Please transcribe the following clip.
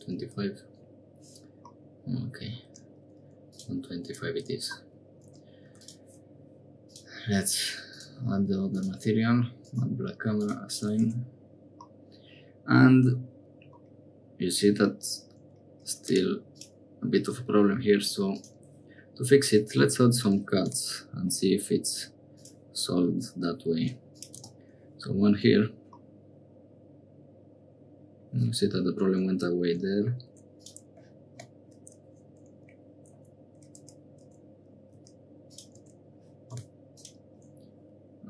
25. Okay, 125 it is. Let's add the other material, add black color, assign, and you see that's still a bit of a problem here, so to fix it, let's add some cuts and see if it's solved that way. So one here, you see that the problem went away there.